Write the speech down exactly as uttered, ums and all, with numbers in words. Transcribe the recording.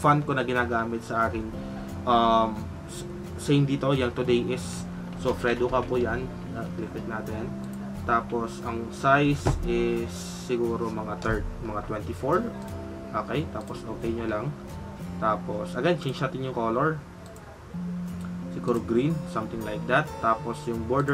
fan ko na ginagamit sa akin. Um, same dito, yung today is so Fredoka po yan. Click natin. Tapos ang size is siguro mga third, mga twenty-four. Okay, tapos okay nyo lang. Tapos again, change natin yung color. Siguro green, something like that. Tapos yung border